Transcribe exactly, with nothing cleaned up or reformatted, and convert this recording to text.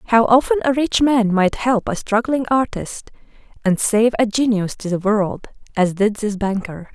How often a rich man might help a struggling artist and save a genius to the world, as did this banker.